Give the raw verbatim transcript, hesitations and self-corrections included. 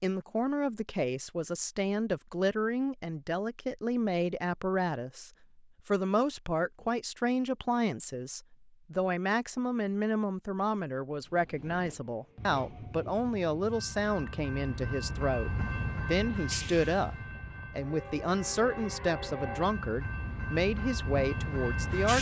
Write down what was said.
In the corner of the case was a stand of glittering and delicately made apparatus, for the most part quite strange appliances, though a maximum and minimum thermometer was recognizable. Out, but only a little sound came into his throat. Then he stood up, and with the uncertain steps of a drunkard, made his way towards the archway.